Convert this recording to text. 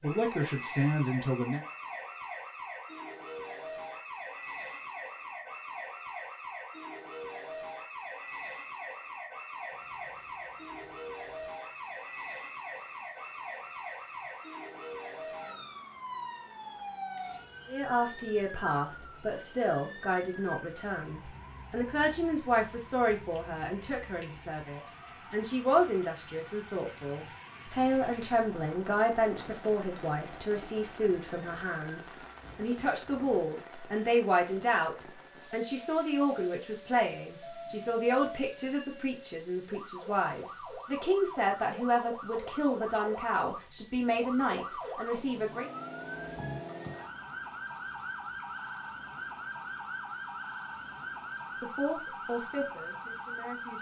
The liquor should stand until the next. Year after year passed, but still Guy did not return. And the clergyman's wife was sorry for her and took her into service, and she was industrious and thoughtful. Pale and trembling, Guy bent before his wife to receive food from her hands, and he touched the walls, and they widened out, and she saw the organ which was playing. She saw the old pictures of the preachers and the preachers' wives. The king said that whoever would kill the dun cow should be made a knight and receive a great... The 4th or 5th, Mr. Merrithew's